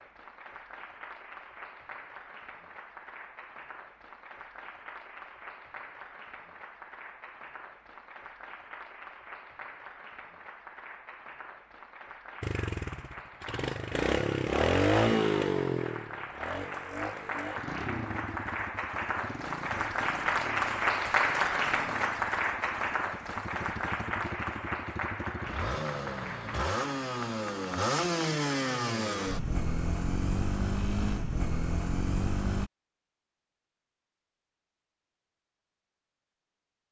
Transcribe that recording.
(no speech)